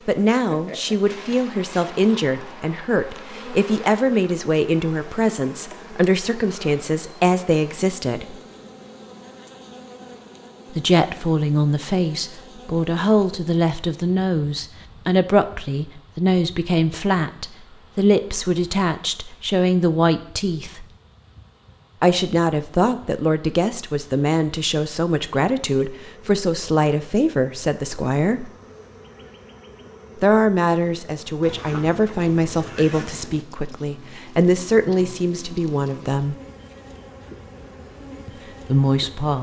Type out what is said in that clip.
But now she would feel herself injured and hurt if he ever made his way into her presence under circumstances as they existed. The jet falling on the face bored a hole to the left of the nose, and abruptly the nose became flat. The lips were detached, showing the white teeth. I should not have thought that Lord de Guest was the man to show so much gratitude for so slight a favour, said the squire. There are matters as to which I never find myself able to speak quickly, and this certainly seems to be one of them. The moist paw